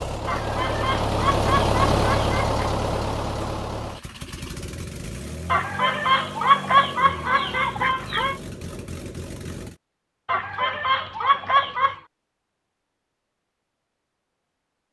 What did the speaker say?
(no speech)